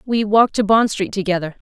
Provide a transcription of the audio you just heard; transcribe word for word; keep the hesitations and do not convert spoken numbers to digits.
We walked to Bond Street together.